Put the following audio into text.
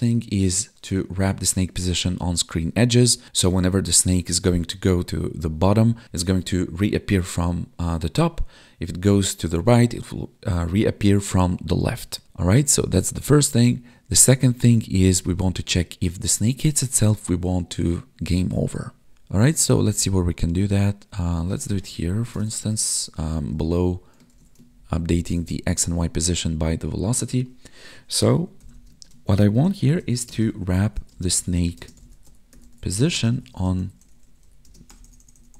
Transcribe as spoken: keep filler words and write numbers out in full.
thing is to wrap the snake position on screen edges. So whenever the snake is going to go to the bottom, it's going to reappear from uh, the top. If it goes to the right, it will uh, reappear from the left. All right, so that's the first thing. The second thing is we want to check if the snake hits itself, we want to game over. All right, so let's see where we can do that. Uh, let's do it here, for instance, um, below updating the X and Y position by the velocity. So what I want here is to wrap the snake position on